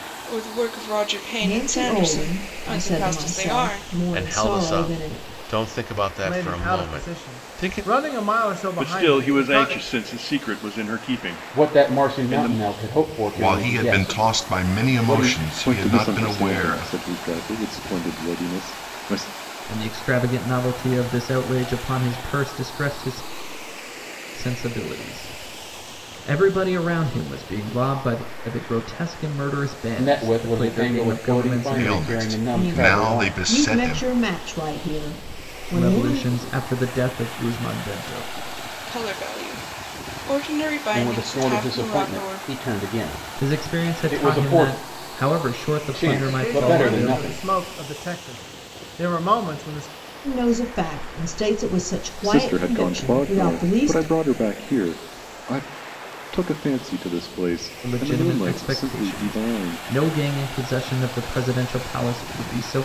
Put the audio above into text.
or the work of Roger Payne and Sanderson, as fast as they are. And held us up. Don't think about that for a moment. Running a mile or so behind. But still, he was anxious since his secret was in her keeping. What that Marcy Mountain elf had hoped for. While he had been tossed by many emotions, he had not been aware. And the extravagant novelty of this outrage upon his purse distressed his sensibilities. Everybody around him was being robbed by the grotesque and murderous band. Met with was a tangle of governments carrying a numb. Now they beset him. You've met your match right here. Revolutions after the death of Guzman Bento. Color value. Ordinary bindings with a snort of disappointment, he turned again. His experience had taught him that, however short the plunder might fall, better than nothing. The smoke of the Texas. There were moments when the knows a fact and states it with such quiet conviction without the least. But I brought her back here. I took a fancy to this place. A legitimate expectation. No gang in possession of the presidential palace would be so